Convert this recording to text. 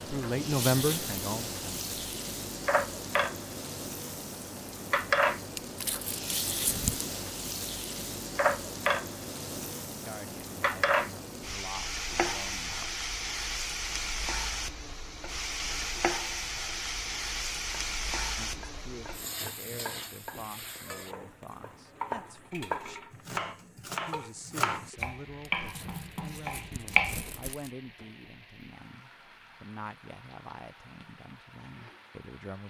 through late November and all December. That's foolish. He was a serious and literal person, and rather human. I went indeed unto none, but not yet have I attained unto them. For the drummer